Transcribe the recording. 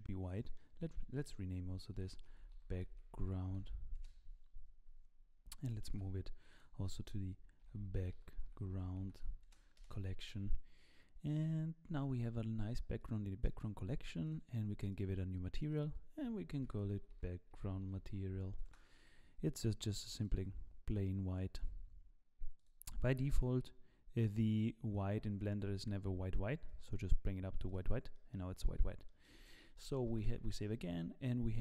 be white. Let's rename also this background, and let's move it also to the background collection. And now we have a nice background in the background collection, and we can give it a new material, and we can call it background material. It's just a simply plain white. By default, the white in Blender is never white, so just bring it up to white, and now it's white. So we save again, and we